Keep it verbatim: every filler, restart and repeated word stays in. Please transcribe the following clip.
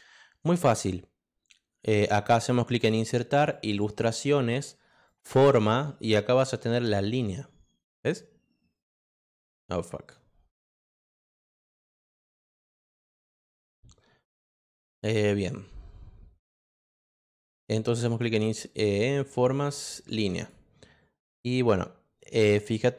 Muy fácil. Eh, acá hacemos clic en insertar, ilustraciones, forma, y acá vas a tener la línea. ¿Ves? Oh, fuck. Eh, bien. Entonces hacemos clic en, eh, en formas, línea. Y bueno, eh, fíjate